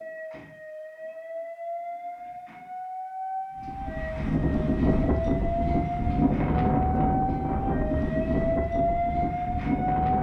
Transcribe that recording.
(no speech)